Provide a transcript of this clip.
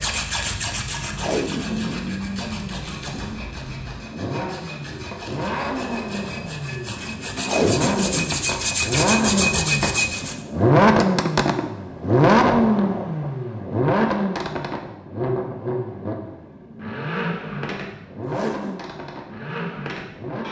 (no speech)